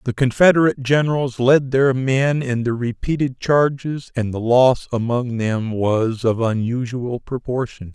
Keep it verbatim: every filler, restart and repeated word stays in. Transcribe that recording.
The Confederate generals led their men in the repeated charges, and the loss among them was of unusual proportion.